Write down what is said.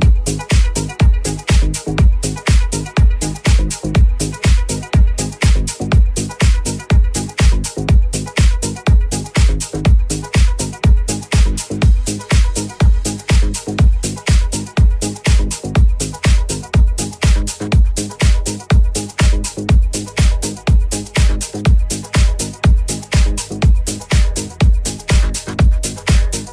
(no speech)